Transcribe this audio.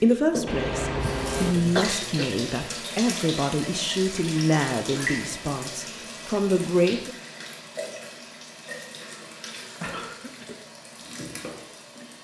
In the first place, you must know that everybody is shooting mad in these parts, from the great